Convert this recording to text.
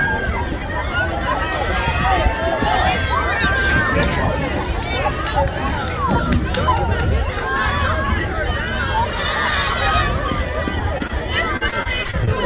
(no speech)